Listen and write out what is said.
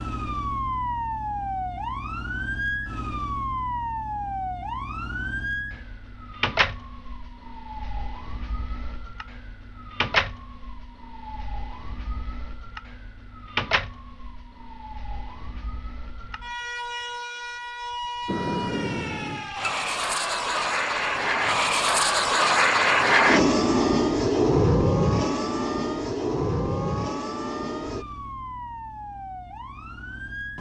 (no speech)